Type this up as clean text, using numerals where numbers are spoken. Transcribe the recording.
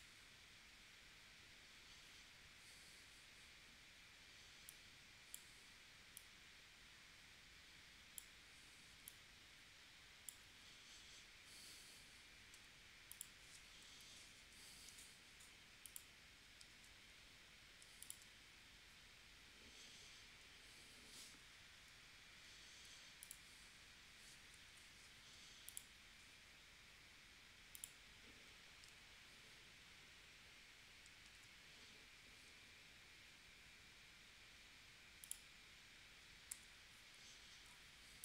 (no speech)